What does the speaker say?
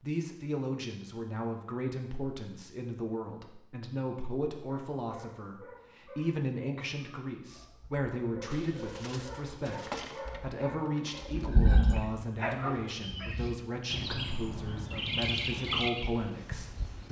These theologians were now of great importance in the world, and no poet or philosopher, even in ancient Greece, where they were treated with most respect, had ever reached equal applause and admiration with those wretched composers of metaphysical polemics.